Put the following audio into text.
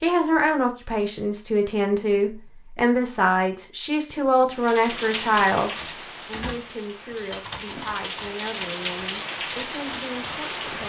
She has her own occupations to attend to, and besides, she is too old to run after a child, and he is too mercurial to be tied to an elderly woman. They seem to be in constant